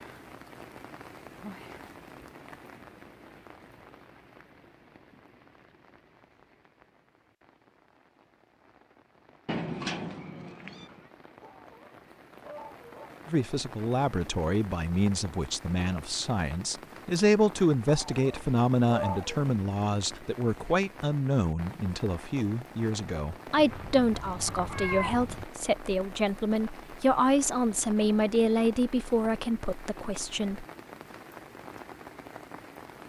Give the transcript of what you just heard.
Every physical laboratory by means of which the man of science is able to investigate phenomena and determine laws that were quite unknown until a few years ago. "I don't ask after your health," said the old gentleman. "Your eyes answer me, my dear lady, before I can put the question."